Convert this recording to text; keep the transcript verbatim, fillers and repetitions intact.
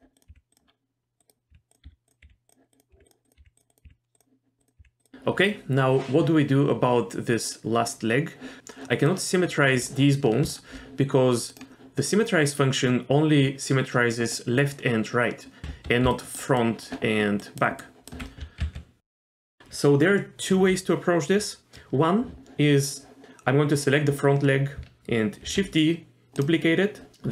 Okay, now what do we do about this last leg? I cannot symmetrize these bones because the symmetrize function only symmetrizes left and right and not front and back. So there are two ways to approach this. One is I'm going to select the front leg and Shift D, duplicate it.